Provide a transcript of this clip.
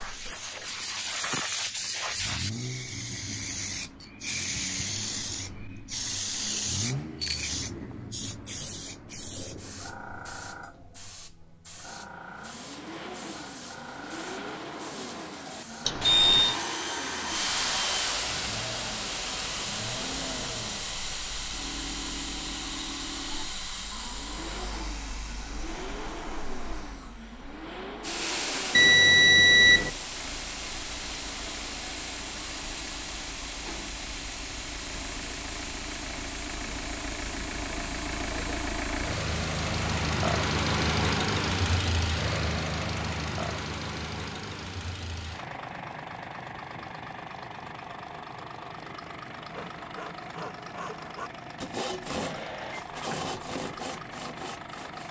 (no speech)